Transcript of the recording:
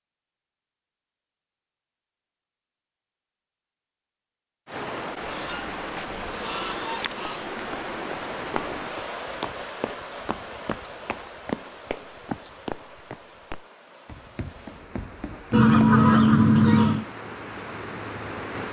(no speech)